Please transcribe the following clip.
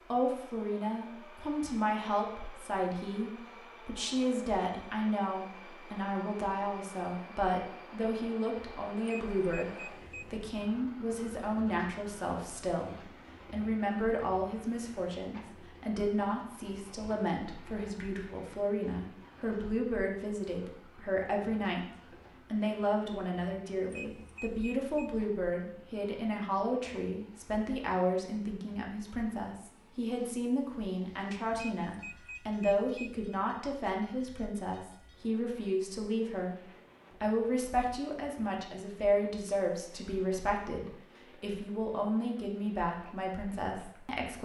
"Oh, Farina, come to my help," sighed he. "But she is dead, I know, and I will die also." But, though he looked only a bluebird, the king was his own natural self still, and remembered all his misfortunes, and did not cease to lament for his beautiful Florina. Her bluebird visited her every night, and they loved one another dearly. The beautiful bluebird, hid in a hollow tree, spent the hours in thinking of his princess. He had seen the queen and Troutina, and though he could not defend his princess, he refused to leave her. "I will respect you as much as a fairy deserves to be respected, if you will only give me back my princess," exclaimed